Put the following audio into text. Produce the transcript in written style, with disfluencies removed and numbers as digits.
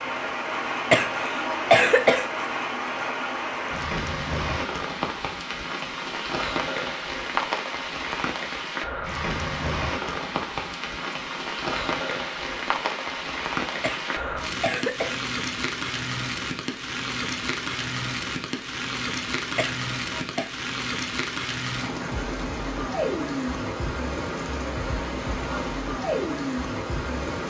(no speech)